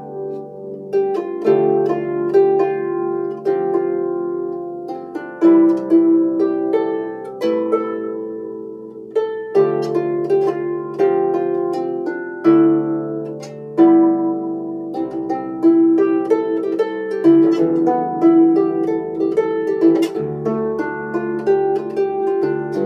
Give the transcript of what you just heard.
(no speech)